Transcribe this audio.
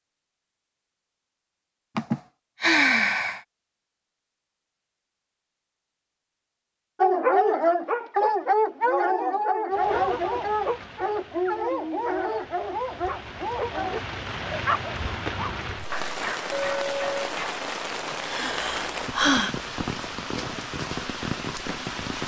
(no speech)